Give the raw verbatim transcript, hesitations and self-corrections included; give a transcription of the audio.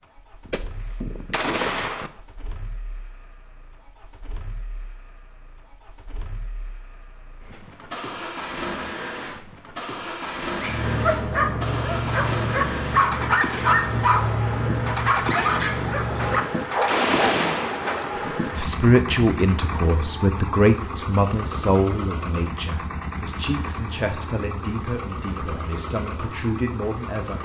Spiritual intercourse with the great mother soul of nature. His cheeks and chest fell in deeper and deeper, and his stomach protruded more than ever.